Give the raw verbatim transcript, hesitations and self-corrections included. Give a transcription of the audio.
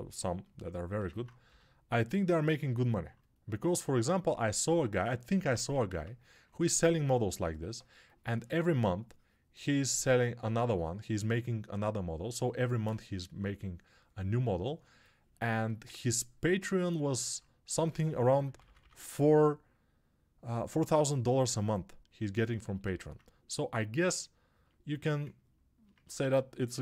some that are very good, I think they are making good money. Because, for example, I saw a guy, I think I saw a guy who is selling models like this, and every month he's selling another one, he's making another model, so every month he's making a new model, and his Patreon was something around four uh, four thousand dollars a month he's getting from Patreon. So I guess you can say that it's